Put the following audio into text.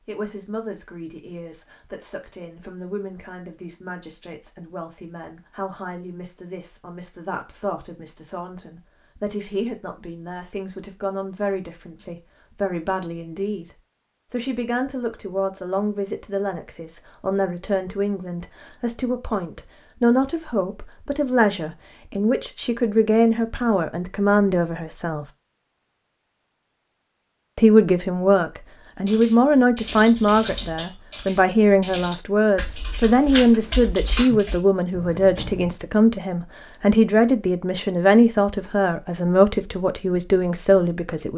It was his mother's greedy ears that sucked in, from the womenkind of these magistrates and wealthy men, how highly Mr. This or Mr. That thought of Mr. Thornton, that if he had not been there things would have gone on very differently, very badly indeed. So she began to look towards a long visit to the Lennoxes on their return to England as to a point, no, not of hope, but of leisure, in which she could regain her power and command over herself. He would give him work, and he was more annoyed to find Margaret there than by hearing her last words, for then he understood that she was the woman who had urged Higgins to come to him, and he dreaded the admission of any thought of her as a motive to what he was doing solely because it